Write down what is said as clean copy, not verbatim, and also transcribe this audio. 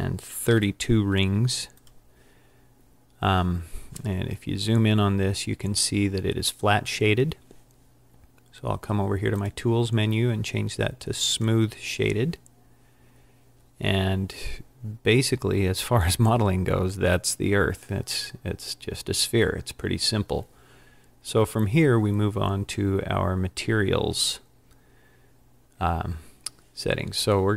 and 32 rings. And if you zoom in on this, you can see that it is flat shaded. So I'll come over here to my tools menu and change that to smooth shaded. And basically, as far as modeling goes, that's the Earth. It's just a sphere. It's pretty simple. So from here we move on to our materials settings. So we're